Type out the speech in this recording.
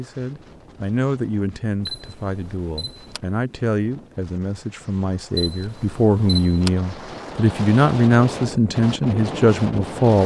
he said. I know that you intend to fight a duel, and I tell you, as a message from my Savior, before whom you kneel, that if you do not renounce this intention, his judgment will fall